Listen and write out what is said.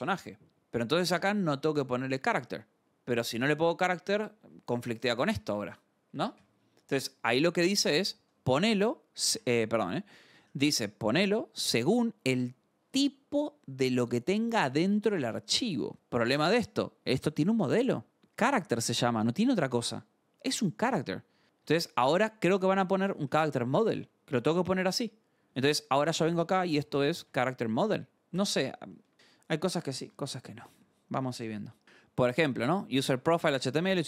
personaje. Pero entonces acá no tengo que ponerle character. Pero si no le pongo character, conflictea con esto ahora, ¿no? Entonces, ahí lo que dice es, ponelo, dice, ponelo según el tipo de lo que tenga adentro el archivo. Problema de esto tiene un modelo. Character se llama, no tiene otra cosa. Es un character. Entonces, ahora creo que van a poner un character model, que lo tengo que poner así. Entonces, ahora yo vengo acá y esto es character model. No sé, hay cosas que sí, cosas que no. Vamos a ir viendo. Por ejemplo, ¿no? User profile HTML,